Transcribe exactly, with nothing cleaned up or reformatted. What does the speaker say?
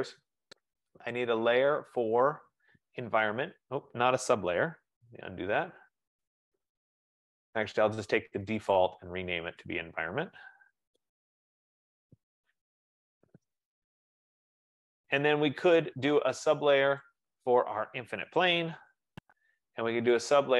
I need a layer for environment. Oh, not a sublayer. Let me undo that. Actually, I'll just take the default and rename it to be environment. And then we could do a sublayer for our infinite plane, and we could do a sublayer